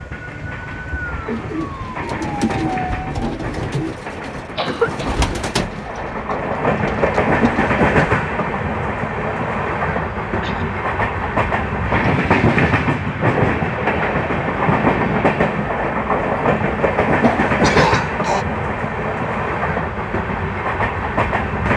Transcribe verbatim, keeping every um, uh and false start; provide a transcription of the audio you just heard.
(no speech)